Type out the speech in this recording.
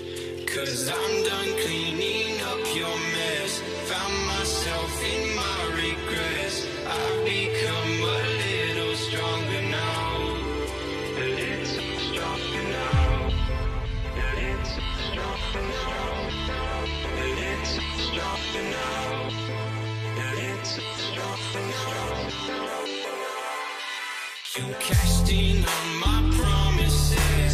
'Cause I'm done cleaning up your mess. Found myself in my regrets. I've become a little stronger now. A little stronger now. A little stronger now. A little stronger now. A little stronger now. You cashed in on my promises.